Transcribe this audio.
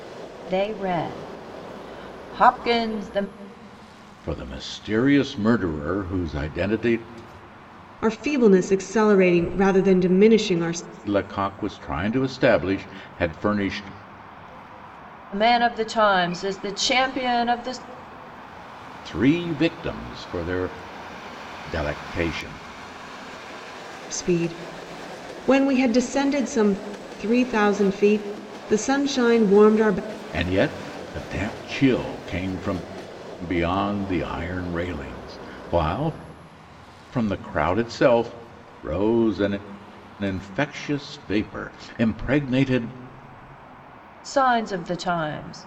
They read, Hopkins for the mysterious murderer whose identity... Our feebleness accelerating rather than diminishing our... Lecoq was trying to establish had furnished... The man of the times is the champion of the... 3 victims for their delectation. Speed. When we had descended some 3,000 feet, the sunshine warmed our... And yet, a damp chill came from beyond the iron railings, while from the crowd itself rose an infectious vapor, impregnated... Signs of the times.